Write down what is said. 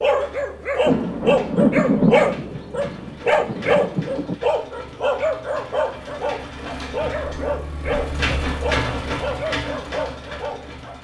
(no speech)